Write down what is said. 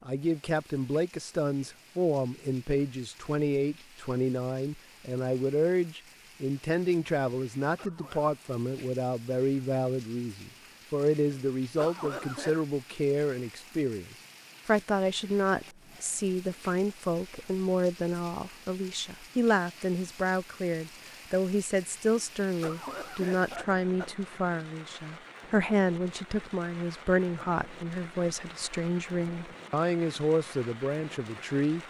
I give Captain Blake a Stun's form in pages 28, 29, and I would urge intending travelers not to depart from it without very valid reason, for it is the result of considerable care and experience. For I thought I should not see the fine folk, and more than all, Alicia. He laughed, and his brow cleared, though he said still sternly, "Do not try me too far, Alicia." Her hand, when she took mine, was burning hot, and her voice had a strange ring. Tying his horse to the branch of a tree,